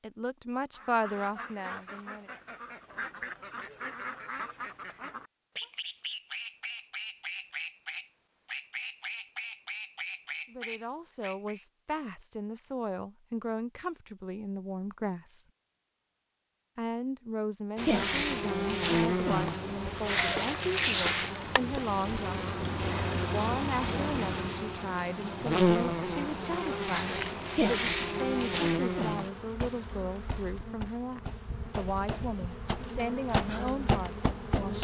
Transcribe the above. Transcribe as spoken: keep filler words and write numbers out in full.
It looked much farther off now than when it... But it also was fast in the soil and growing comfortably in the warm grass. And Rosamond had shoes on as was in the folded as usual in her long drawers. One after another she tried until she was satisfied. It was the same as every flower the little girl grew from her lap. The wise woman, standing on her own heart,